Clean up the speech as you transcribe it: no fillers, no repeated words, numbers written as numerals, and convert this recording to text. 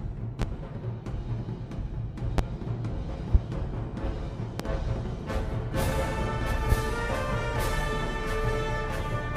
(no speech)